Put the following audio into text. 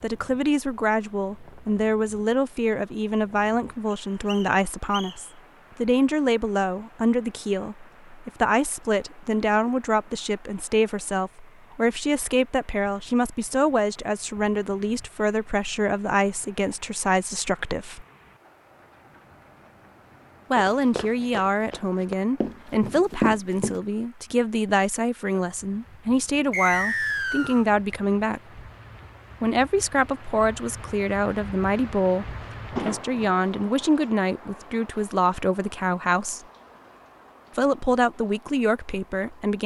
The declivities were gradual, and there was little fear of even a violent convulsion throwing the ice upon us. The danger lay below, under the keel. If the ice split, then down would drop the ship and stave herself, or if she escaped that peril, she must be so wedged as to render the least further pressure of the ice against her sides destructive. Well, and here ye are at home again, and Philip has been, Sylvie, to give thee thy ciphering lesson, and he stayed a while, thinking thou'd be coming back. When every scrap of porridge was cleared out of the mighty bowl, Kester yawned, and wishing good night, withdrew to his loft over the cow-house. Philip pulled out the weekly York paper, and began